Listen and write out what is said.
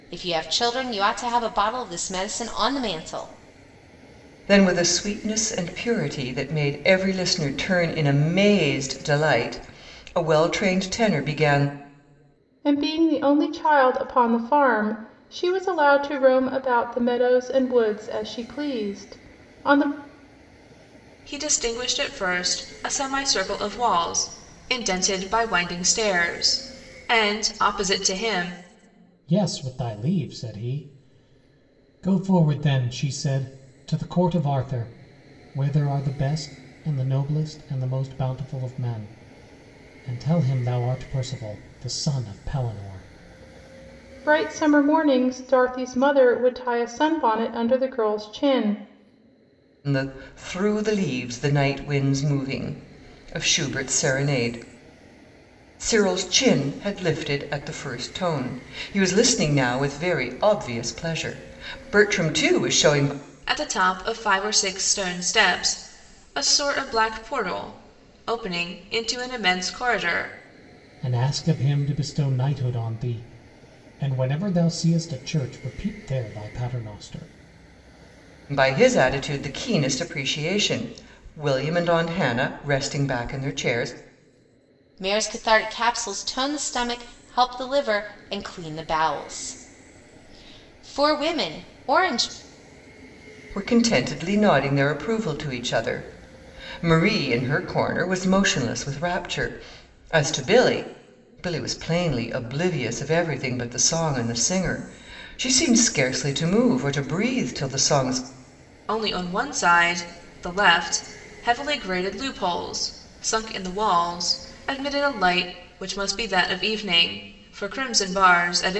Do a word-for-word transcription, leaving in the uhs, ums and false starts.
If you have children, you ought to have a bottle of this medicine on the mantle." Then, with a sweetness and purity that made every listener turn in amazed delight, a well-trained tenor began: "And being the only child upon the farm, she was allowed to roam about the meadows and woods as she pleased. On the..." He distinguished at first a semicircle of walls, indented by winding stairs, and, opposite to him, "Yes, with thy leave," said he. "Go forward then," she said, "to the court of Arthur, where there are the best and the noblest and the most bountiful of men, and tell him thou art Percival, the son of Pellinore." Bright summer mornings, Dorothy's mother would tie a sunbonnet under the girl's chin. The "Through the Leaves the Night Wind's Moving" of Schubert's Serenade. Cyril's chin had lifted at the first tone. He was listening now with very obvious pleasure. Bertram, too, was showing, at the top of five or six stone steps, a sort of black portal, opening into an immense corridor. "And ask of him to bestow knighthood on thee. And whenever thou seest a church, repeat there thy paternoster." By his attitude, the keenest appreciation. William and Aunt Hannah, resting back in their chairs. Mare's cathartic capsules tone the stomach, help the liver, and clean the bowels. For women, orange were contentedly nodding their approval to each other. Marie, in her corner, was motionless with rapture. As to Billy, Billy was plainly oblivious of everything but the song and the singer. She seemed scarcely to move or to breathe till the songs. Only on one side, the left, heavily grated loopholes, sunk in the walls, admitted a light which must be that of evening, for crimson bars at